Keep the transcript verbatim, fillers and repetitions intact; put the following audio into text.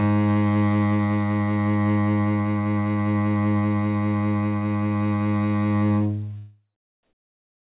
(no speech)